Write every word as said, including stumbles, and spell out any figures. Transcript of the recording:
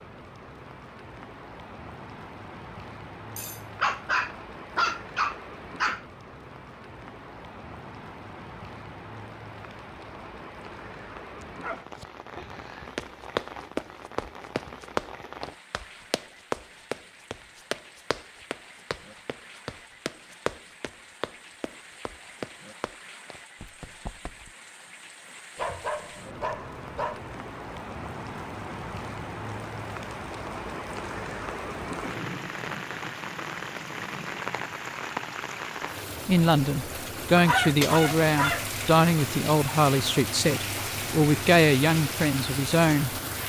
In London, going through the old round, dining with the old Harley Street set, or with gayer young friends of his own,